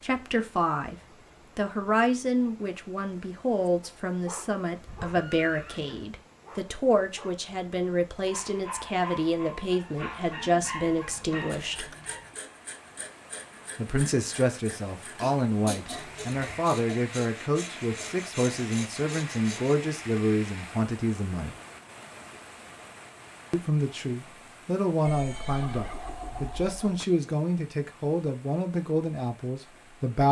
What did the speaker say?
Chapter 5. The horizon which one beholds from the summit of a barricade. The torch, which had been replaced in its cavity in the pavement, had just been extinguished. The princess dressed herself, all in white, and her father gave her a coach with 6 horses and servants in gorgeous liveries and quantities of money. From the tree, little One-Eye climbed up, but just when she was going to take hold of one of the golden apples, the bough